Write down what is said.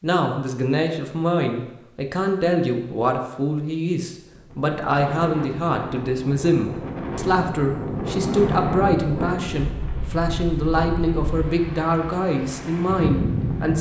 Now, this Ganesh of mine, I can't tell you what a fool he is, but I haven't the heart to dismiss him." Laughter, she stood upright in passion, flashing the lightning of her big dark eyes in mine, and